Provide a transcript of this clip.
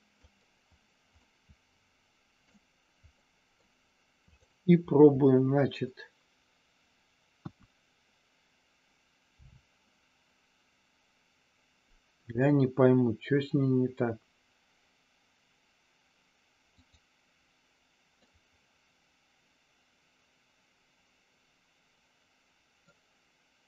И пробуем, значит, я не пойму, что с ней не так.